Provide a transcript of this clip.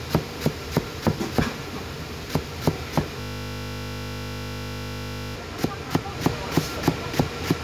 (no speech)